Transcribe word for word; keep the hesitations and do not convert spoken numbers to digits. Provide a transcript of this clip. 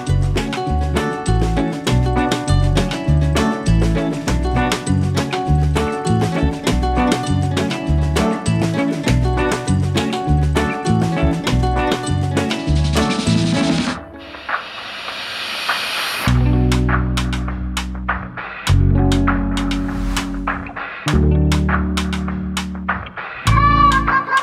(no speech)